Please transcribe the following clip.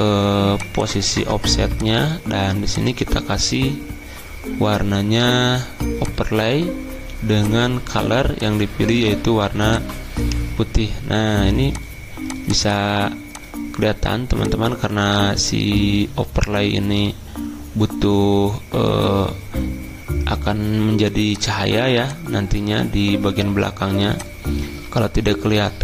posisi offsetnya, dan di sini kita kasih warnanya overlay dengan color yang dipilih yaitu warna putih. Nah, ini bisa kelihatan teman-teman karena si overlay ini butuh akan menjadi cahaya ya nantinya di bagian belakangnya. Kalau tidak kelihatan